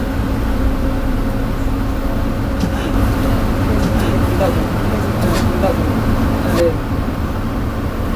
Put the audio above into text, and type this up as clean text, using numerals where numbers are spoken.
(no speech)